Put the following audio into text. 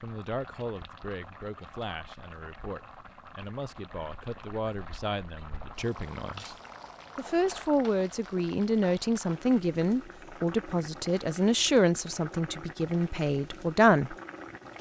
From the dark hull of the brig broke a flash and a report, and a musket ball cut the water beside them with a chirping noise. The first 4 words agree in denoting something given or deposited as an assurance of something to be given, paid, or done.